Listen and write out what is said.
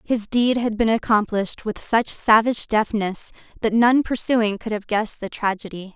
His deed had been accomplished with such savage deftness that none pursuing could have guessed the tragedy.